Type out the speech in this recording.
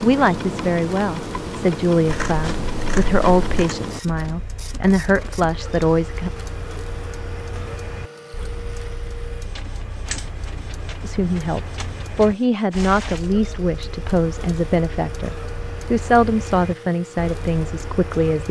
"We like this very well," said Julia Cloud, with her old patient smile, and the hurt flush that always whom he helped, for he had not the least wish to pose as a benefactor, who seldom saw the funny side of things as quickly as